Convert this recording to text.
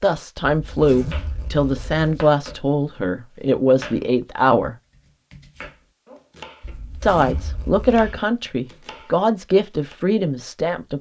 Thus time flew, till the sand-glass told her it was the 8th hour. Besides, look at our country. God's gift of freedom is stamped